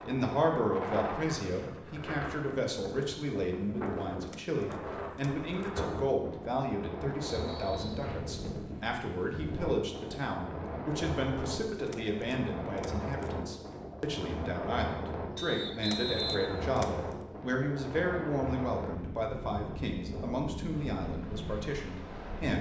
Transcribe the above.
In the harbor of Valparaiso he captured a vessel richly laden with the wines of Chili, and with ingots of gold valued at 37,000 ducats. Afterward he pillaged the town, which had been precipitately abandoned by its inhabitants. Richly endowed island, Drake landed at Greater Java, where he was very warmly welcomed by the 5 kings amongst whom the island was partitioned, and